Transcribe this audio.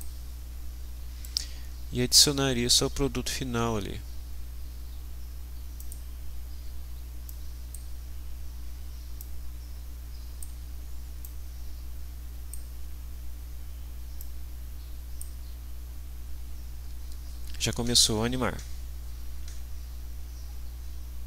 e adicionaria só o produto final ali. Já começou a animar.